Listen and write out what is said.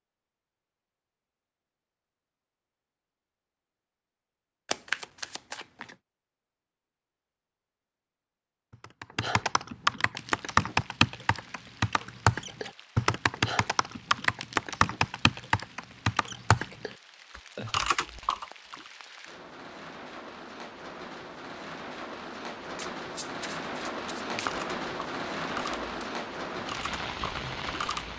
(no speech)